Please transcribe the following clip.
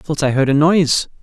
Thought I heard a noise.